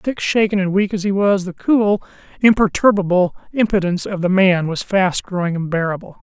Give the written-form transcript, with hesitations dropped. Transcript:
Thick, shaken, and weak as he was, the cool, imperturbable impotence of the man was fast growing unbearable.